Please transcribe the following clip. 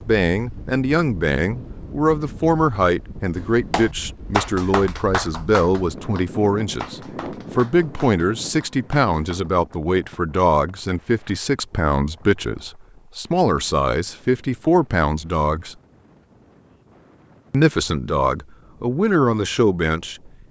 Bang and Young Bang were of the former height, and the great bitch Mr. Lloyd Price's bell was 24 inches. For big pointers, 60 pounds is about the weight for dogs and 56 pounds bitches. Smaller size, 54 pounds dogs. Magnificent dog, a winner on the show bench.